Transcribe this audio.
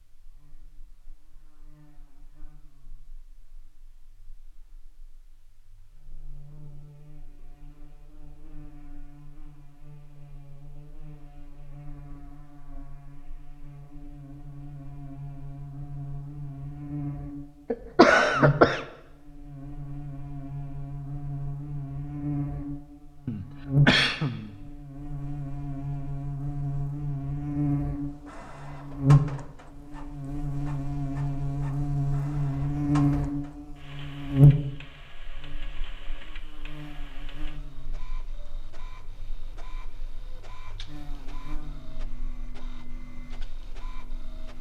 (no speech)